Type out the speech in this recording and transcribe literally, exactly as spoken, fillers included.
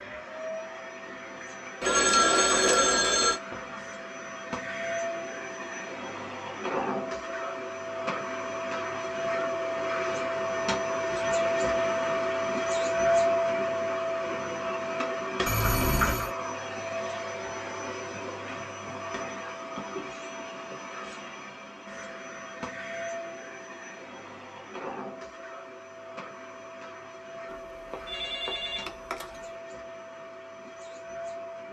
(no speech)